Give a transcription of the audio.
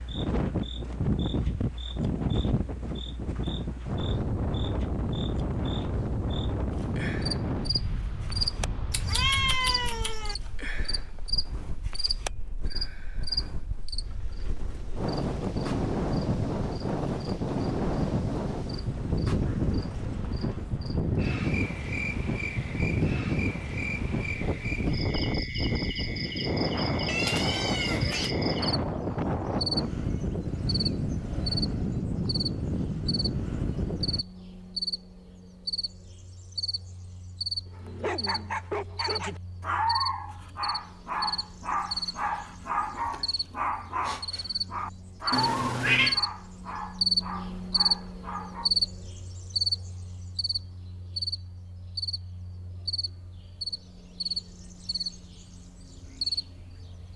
(no speech)